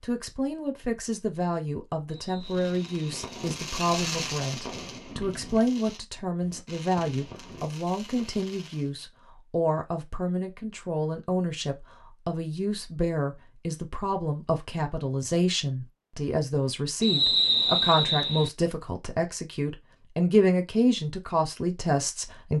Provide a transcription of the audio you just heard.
To explain what fixes the value of the temporary use is the problem of rent. To explain what determines the value of long-continued use or of permanent control and ownership of a use bearer is the problem of capitalization, as those received, a contract most difficult to execute, and giving occasion to costly tests and